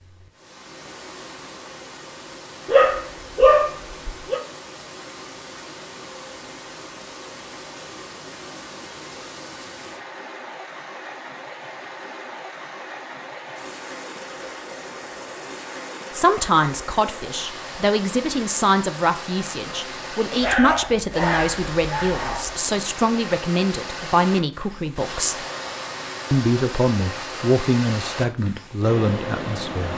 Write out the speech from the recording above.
Sometimes codfish, though exhibiting signs of rough usage, will eat much better than those with red gills, so strongly recommended by many cookery books. Beat upon me, walking in a stagnant lowland atmosphere.